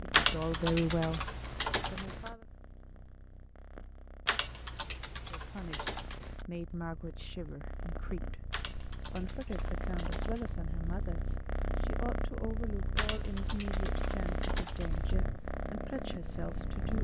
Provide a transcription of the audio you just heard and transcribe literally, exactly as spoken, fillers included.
It's all very well. But my father was punished, made Margaret shiver and creep. On Frederick's account as well as on her mother's, she ought to overlook all intermediate chances of danger and pledge herself to do